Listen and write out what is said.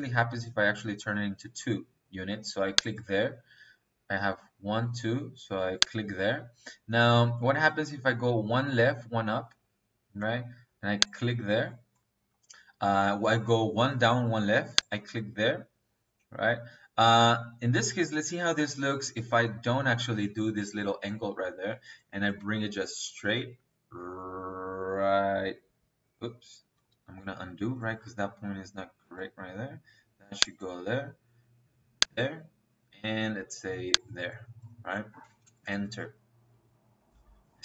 happens if I actually turn it into 2 units. So I click there. I have 1, 2, so I click there. Now, what happens if I go 1 left, 1 up, right? And I click there. I go 1 down, 1 left. I click there, right? In this case, let's see how this looks if I don't actually do this little angle right there, and I bring it just straight, right? Oops, I'm gonna undo, right? Because that point is not correct right there. That should go there, there, and let's say there, right? Enter.